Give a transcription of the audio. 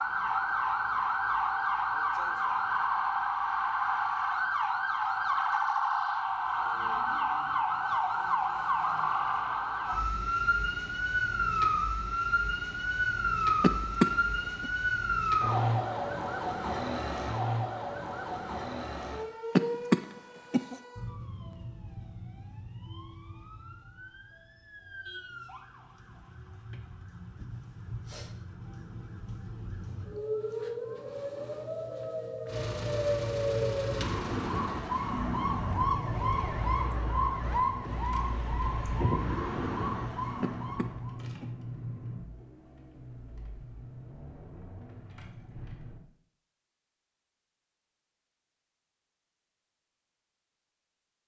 (no speech)